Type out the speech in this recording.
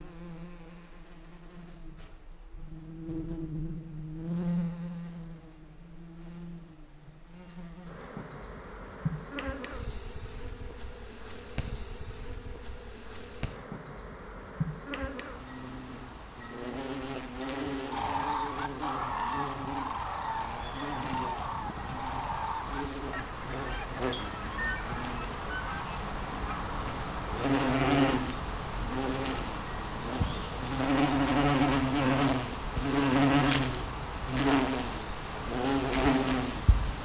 (no speech)